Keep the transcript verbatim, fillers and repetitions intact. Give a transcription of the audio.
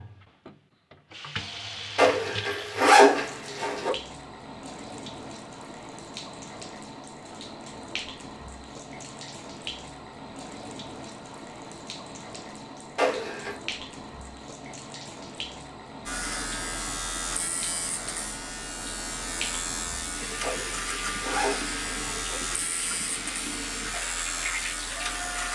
(no speech)